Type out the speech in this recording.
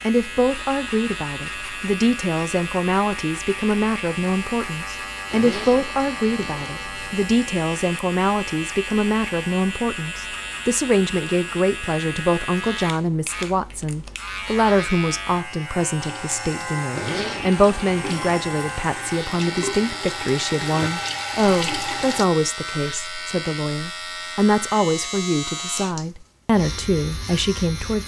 And if both are agreed about it, the details and formalities become a matter of no importance. And if both are agreed about it, the details and formalities become a matter of no importance. This arrangement gave great pleasure to both Uncle John and Mr. Watson, the latter of whom was often present at the state dinner, and both men congratulated Patsy upon the distinct victory she had won. "Oh, that's always the case," said the lawyer, "and that's always for you to decide." Manner, too, as she came towards